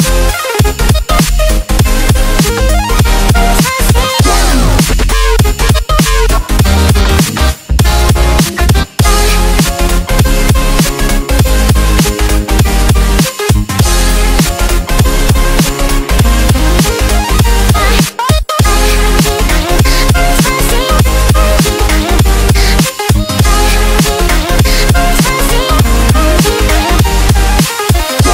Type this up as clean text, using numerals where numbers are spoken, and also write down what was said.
(no speech)